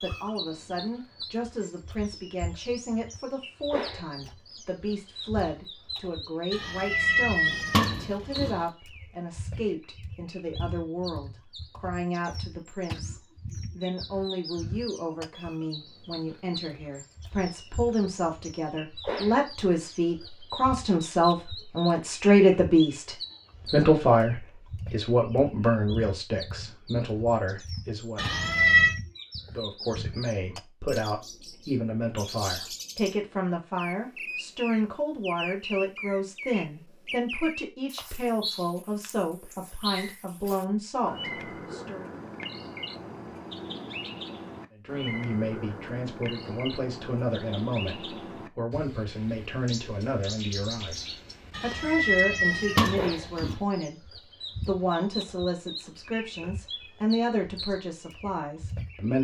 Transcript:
But all of a sudden, just as the prince began chasing it for the 4th time, the beast fled to a great white stone, tilted it up, and escaped into the other world, crying out to the prince, "Then only will you overcome me when you enter here." The prince pulled himself together, leapt to his feet, crossed himself, and went straight at the beast. Mental fire is what won't burn real sticks. Mental water is what, though of course it may, put out even a mental fire. Take it from the fire, stir in cold water till it grows thin. Then put to each pailful of soap a pint of blown salt. Stir. In a dream, you may be transported from one place to another in a moment, or one person may turn into another under your eyes. A treasurer and 2 committees were appointed, the one to solicit subscriptions and the other to purchase supplies.